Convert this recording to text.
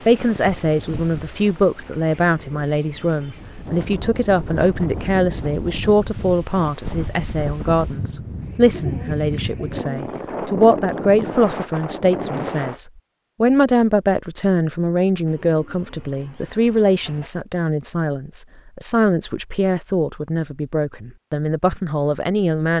Bacon's Essays was one of the few books that lay about in my lady's room, and if you took it up and opened it carelessly, it was sure to fall apart at his essay on gardens. "Listen," her ladyship would say, "to what that great philosopher and statesman says." When Madame Babette returned from arranging the girl comfortably, the three relations sat down in silence, a silence which Pierre thought would never be broken. In the buttonhole of any young man